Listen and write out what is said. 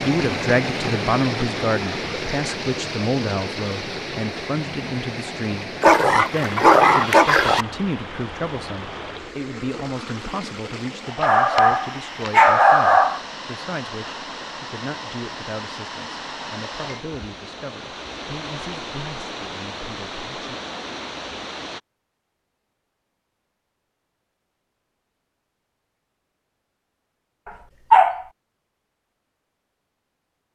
He would have dragged it to the bottom of his garden, past which the Moldowls rode, and plunged it into the stream. But then, should the spectre continue to prove troublesome, it would be almost impossible to reach the body so as to destroy it by fire, besides which, he could not do it without assistance, and the probability of discovery. It was his blessed when Peter catch it.